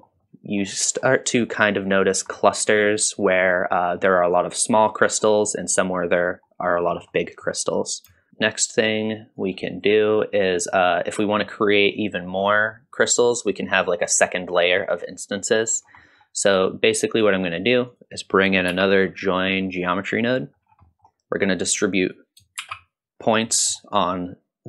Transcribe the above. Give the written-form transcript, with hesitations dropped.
you start to kind of notice clusters where there are a lot of small crystals and somewhere there are a lot of big crystals. Next thing we can do is if we want to create even more crystals, we can have like a second layer of instances. So basically what I'm going to do is bring in another join geometry node. We're going to distribute points on